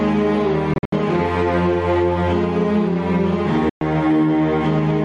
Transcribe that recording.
(no speech)